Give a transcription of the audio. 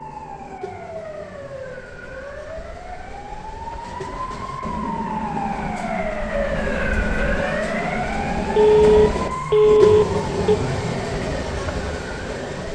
(no speech)